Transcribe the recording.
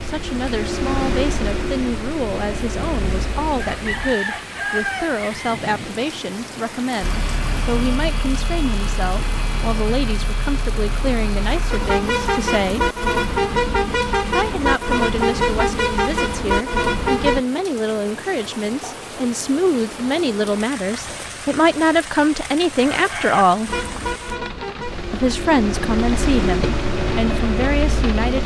Such another small basin of thin gruel as his own was all that he could, with thorough self-approbation, recommend, though he might constrain himself, while the ladies were comfortably clearing the nicer things, to say, "If I had not promoted Mr. Weston's visits here, and given many little encouragements, and smoothed many little matters, it might not have come to anything after all." His friends come and see him, and from various united